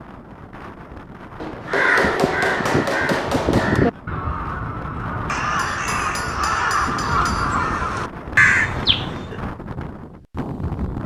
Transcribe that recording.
(no speech)